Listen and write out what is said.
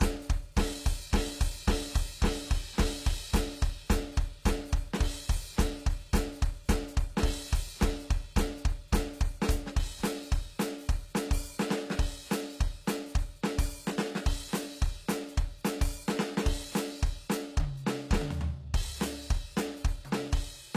(no speech)